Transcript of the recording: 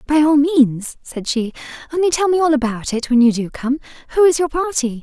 "By all means," said she. "Only tell me all about it when you do come. Who is your party?"